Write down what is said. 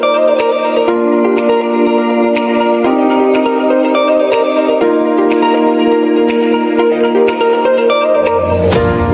(no speech)